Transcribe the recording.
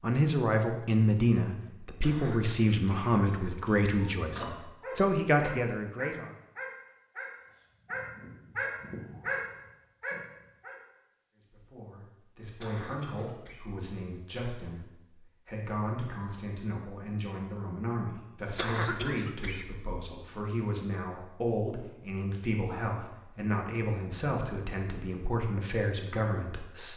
On his arrival in Medina, the people received Muhammad with great rejoicing. So he got together a great army. Before, this boy's uncle, who was named Justin, had gone to Constantinople and joined the Roman army. Decimus agreed to this proposal, for he was now old and in feeble health, and not able himself to attend to the important affairs of government.